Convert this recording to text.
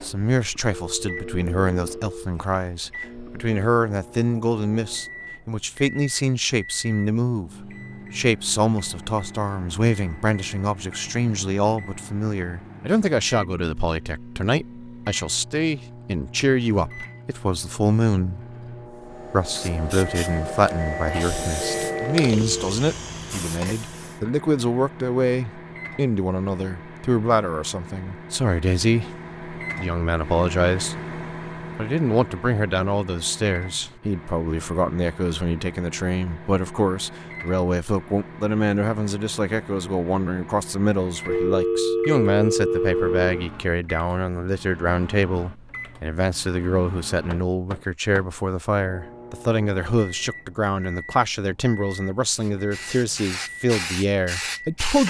Some merest trifle stood between her and those elfin cries, between her and that thin golden mist in which faintly seen shapes seemed to move. Shapes almost of tossed arms, waving, brandishing objects strangely all but familiar. I don't think I shall go to the Polytech tonight. I shall stay and cheer you up. It was the full moon. Rusty and bloated and flattened by the earth mist. It means, doesn't it, he demanded, that liquids will work their way into one another, through her bladder or something. Sorry, Daisy, the young man apologized. But I didn't want to bring her down all those stairs. He'd probably forgotten the echoes when he'd taken the train, but of course, the railway folk won't let a man who happens to dislike echoes go wandering across the middles where he likes. The young man set the paper bag he carried down on the littered round table, and advanced to the girl who sat in an old wicker chair before the fire. The thudding of their hooves shook the ground, and the clash of their timbrels and the rustling of their tierces filled the air. I told